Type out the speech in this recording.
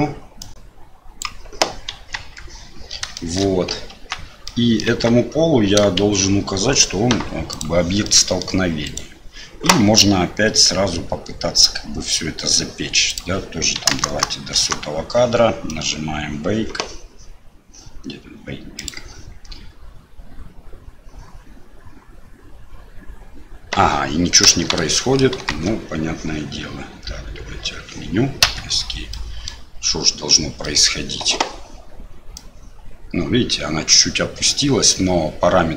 Вот. И этому полу я должен указать, что он как бы объект столкновения. И можно опять сразу попытаться как бы все это запечь. Да, тоже там давайте до 100 кадра. Нажимаем Bake. Где тут Bake? Ага, и ничего ж не происходит. Ну, понятное дело. Так, давайте отменю. Escape. Что ж должно происходить? Ну, видите, она чуть-чуть опустилась, но параметр